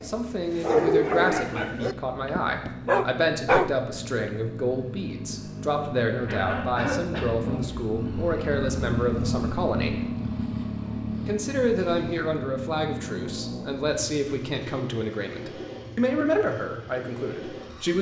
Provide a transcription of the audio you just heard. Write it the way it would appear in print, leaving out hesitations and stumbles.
Something in the withered grass at my feet caught my eye. I bent and picked up a string of gold beads, dropped there no doubt by some girl from the school or a careless member of the summer colony. Consider that I'm here under a flag of truce, and let's see if we can't come to an agreement. You may remember her, I concluded.